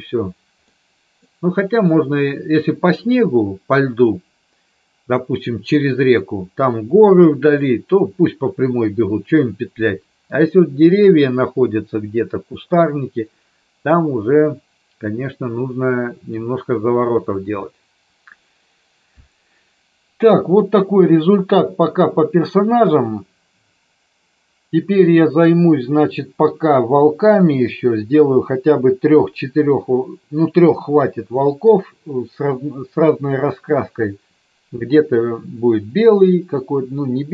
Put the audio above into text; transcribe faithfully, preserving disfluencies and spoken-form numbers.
все. Ну, хотя можно, если по снегу, по льду, допустим, через реку, там горы вдали, то пусть по прямой бегут, что им петлять. А если вот деревья находятся где-то, кустарники, там уже, конечно, нужно немножко заворотов делать. Так, вот такой результат пока по персонажам. Теперь я займусь, значит, пока волками еще. Сделаю хотя бы трех-четырех, ну трех хватит волков с, раз, с разной раскраской. Где-то будет белый какой-то, ну не белый.